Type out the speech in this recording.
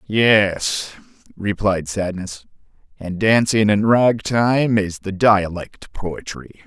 "Yes," replied Sadness, "and dancing in ragtime is the dialect poetry."